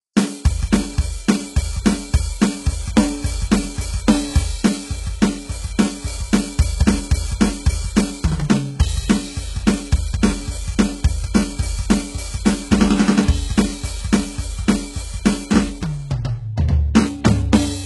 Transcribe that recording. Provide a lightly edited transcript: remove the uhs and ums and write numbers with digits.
(no speech)